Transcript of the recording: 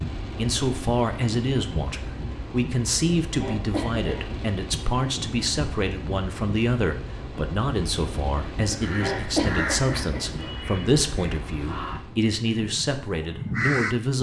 Insofar as it is water, we conceive to be divided, and its parts to be separated one from the other, but not insofar as it is extended substance. From this point of view, it is neither separated nor divisible.